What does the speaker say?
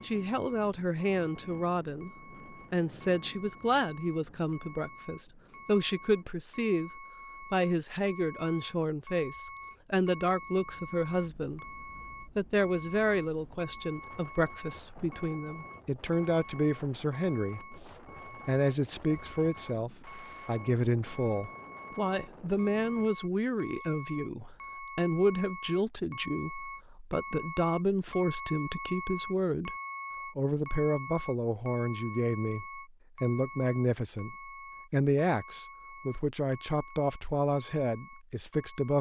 She held out her hand to Rawdon and said she was glad he was come to breakfast, though she could perceive by his haggard, unshorn face and the dark looks of her husband that there was very little question of breakfast between them. It turned out to be from Sir Henry, and as it speaks for itself, I give it in full. Why, the man was weary of you, and would have jilted you, but that Dobbin forced him to keep his word. Over the pair of buffalo horns you gave me, and look magnificent, and the axe with which I chopped off Twala's head is fixed above